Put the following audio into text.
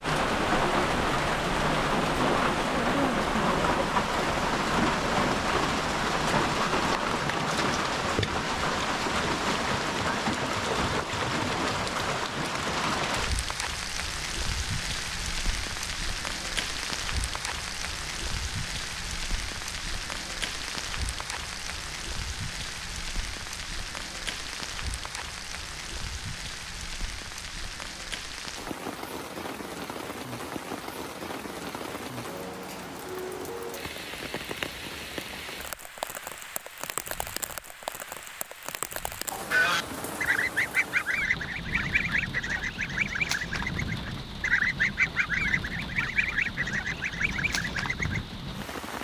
(no speech)